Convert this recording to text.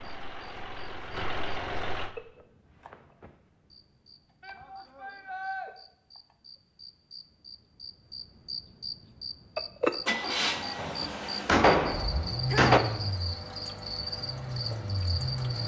(no speech)